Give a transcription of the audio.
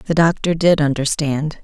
The doctor did understand.